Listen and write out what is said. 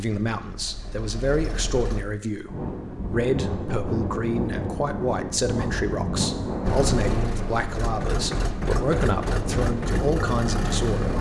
The mountains, there was a very extraordinary view. Red, purple, green and quite white sedimentary rocks, alternating with black lavas, were broken up and thrown into all kinds of disorder